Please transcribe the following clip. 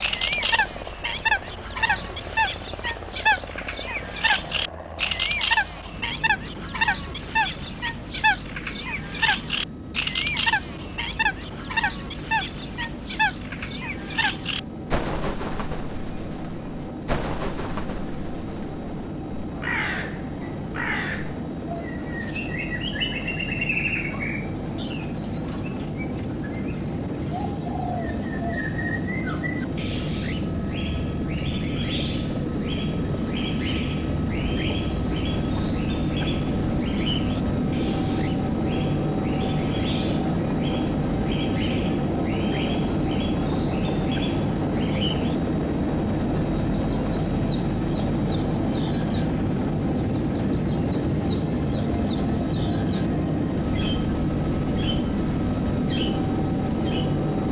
(no speech)